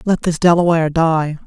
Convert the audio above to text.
Let this Delaware die.